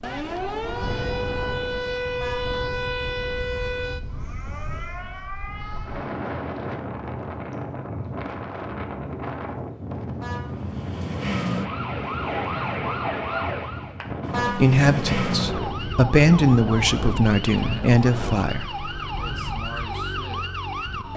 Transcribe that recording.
Inhabitants, abandon the worship of Nardun and of fire.